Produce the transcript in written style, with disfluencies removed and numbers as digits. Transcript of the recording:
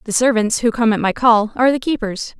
The servants who come at my call are the keepers.